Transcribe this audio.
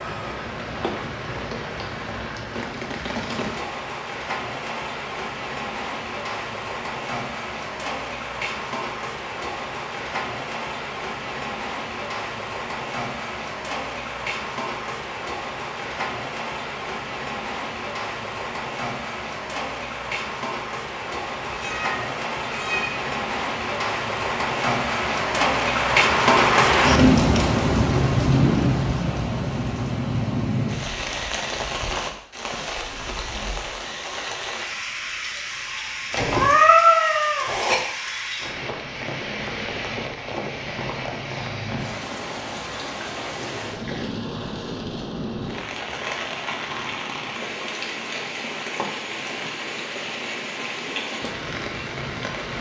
(no speech)